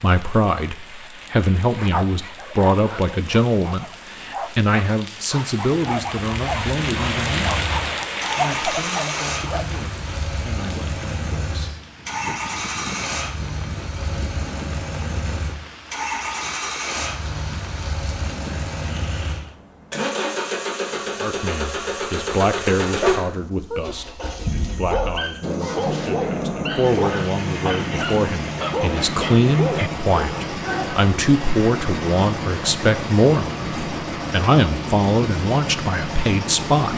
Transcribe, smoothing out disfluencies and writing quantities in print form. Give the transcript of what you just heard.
my pride. Heaven help me, I was brought up like a gentlewoman, and I have sensibilities that are not blended even now. My pride got the better of me, and I left that place. Dark man. His black hair was powdered with dust. His black eyes were looking steadfastly forward along the road before him. It is clean and quiet. I'm too poor to want or expect more, and I am followed and watched by a paid spy.